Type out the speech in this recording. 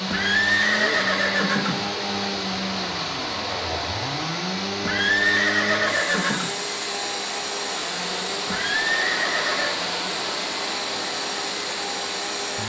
(no speech)